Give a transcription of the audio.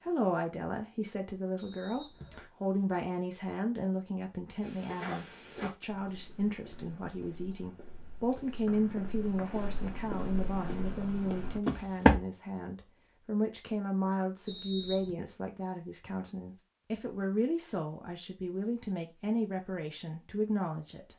"Hello, Idella," he said to the little girl, holding by Annie's hand and looking up intently at her with childish interest in what he was eating. Bolton came in from feeding the horse and cow in the barn with a mealy tin pan in his hand, from which came a mild, subdued radiance like that of his countenance. "If it were really so, I should be willing to make any reparation to acknowledge it.